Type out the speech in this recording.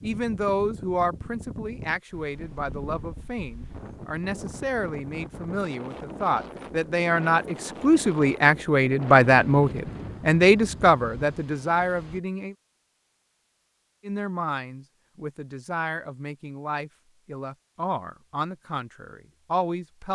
Even those who are principally actuated by the love of fame are necessarily made familiar with the thought that they are not exclusively actuated by that motive, and they discover that the desire of getting in their minds with the desire of making life are, on the contrary, always